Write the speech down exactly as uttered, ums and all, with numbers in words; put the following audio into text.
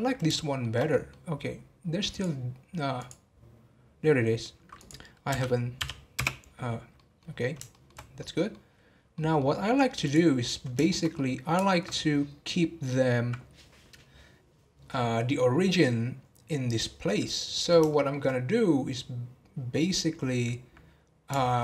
I like this one better. Okay, there's still uh there it is. I haven't uh okay, that's good. Now what I like to do is basically I like to keep them uh the origin in this place. So what I'm gonna do is basically uh